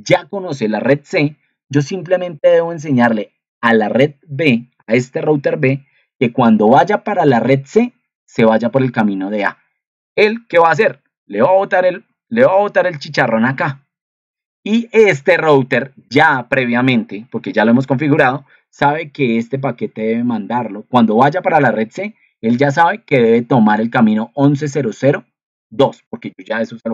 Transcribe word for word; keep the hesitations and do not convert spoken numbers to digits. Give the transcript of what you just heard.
ya conoce la red C, yo simplemente debo enseñarle a la red B, a este router B, que cuando vaya para la red C, se vaya por el camino de A. ¿Él qué va a hacer? Le va a botar el, le va a botar el chicharrón acá. Y este router ya previamente, porque ya lo hemos configurado, sabe que este paquete debe mandarlo. Cuando vaya para la red C, él ya sabe que debe tomar el camino once cero cero dos, porque yo ya eso se lo